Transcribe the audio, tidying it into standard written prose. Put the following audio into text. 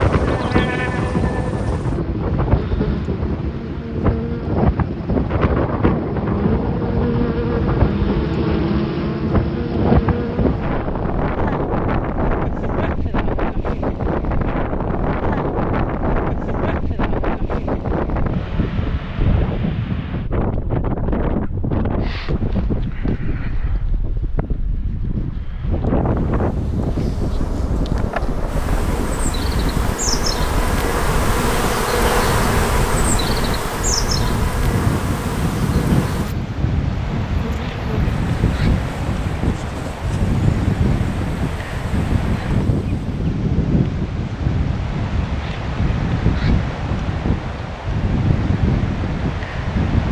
(no speech)